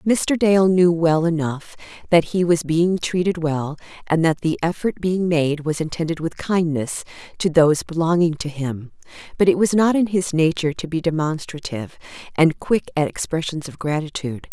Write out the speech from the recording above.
Mr. Dale knew well enough that he was being treated well and that the effort being made was intended with kindness to those belonging to him. But it was not in his nature to be demonstrative and quick at expressions of gratitude.